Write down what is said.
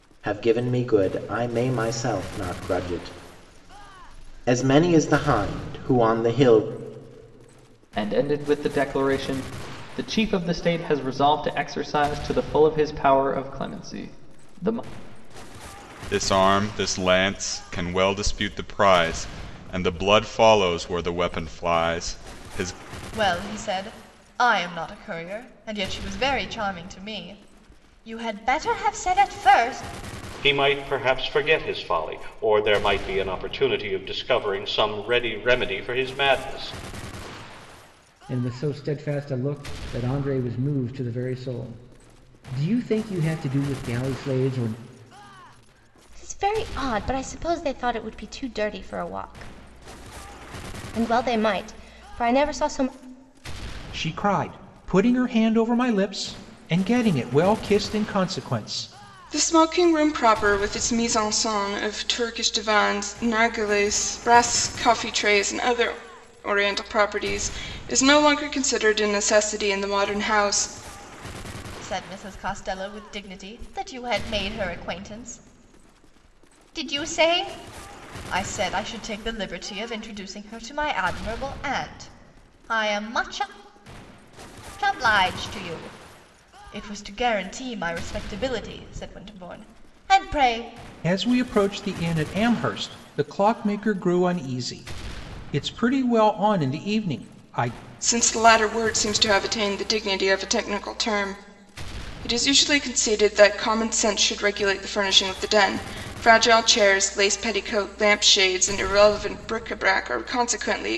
have given me good, I may myself not grudge it. As many as the hind who on the hill... And ended with the declaration, the chief of the state has resolved to exercise to the full of his power of clemency. This arm, this lance, can well dispute the prize, and the blood follows where the weapon flies. Well, he said, I am not a courier, and yet she was very charming to me. You had better have said it first. He might perhaps forget his folly, or there might be an opportunity of discovering some ready remedy for his madness. And with so steadfast a look that Andre was moved to the very soul. Do you think you had to do with galley slaves or... It's very odd, but I suppose they thought it would be too dirty for a walk. And well they might, for I never saw so... She cried, putting her hand over my lips, and getting it well kissed in consequence. The smoking room proper, with its mise-en-scène of Turkish divans, nargilés, brass coffee trays, and other Oriental properties, is no longer considered a necessity in the modern house, said Mrs. Costello with dignity, that you had made her acquaintance. Did you say? I said I should take the liberty of introducing her to my admirable aunt. I am much obliged to you. It was to guarantee my respectability, said Winterbourne. And pray... As we approached the inn at Amherst, the clockmaker grew uneasy. It's pretty well on in the evening. Since the latter word seems to have attained the dignity of a technical term, it is usually conceded that common sense should regulate the furnishing of the den. Fragile chairs, lace petticoat, lampshades, and irrelevant bric-a-brac are consequently